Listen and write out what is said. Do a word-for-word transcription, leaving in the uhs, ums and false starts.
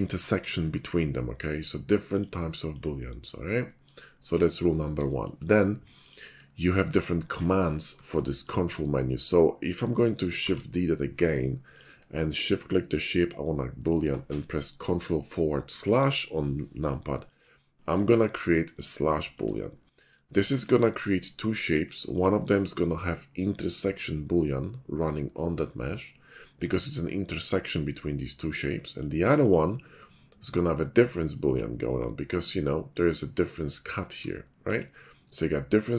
intersection between them, okay? So different types of booleans, all right? So that's rule number one. Then you have different commands for this control menu. So if I'm going to shift D that again and shift click the shape on a boolean and press control forward slash on numpad, I'm gonna create a slash boolean. This is gonna create two shapes. One of them is gonna have intersection boolean running on that mesh because it's an intersection between these two shapes, and the other one is gonna have a difference boolean going on because, you know, there is a difference cut here, right? So you got difference